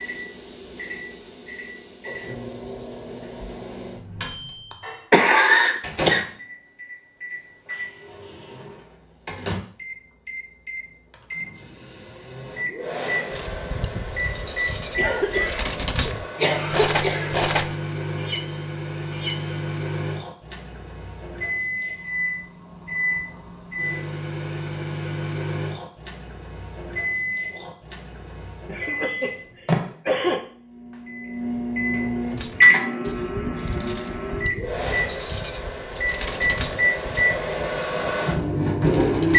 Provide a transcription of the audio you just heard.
(no speech)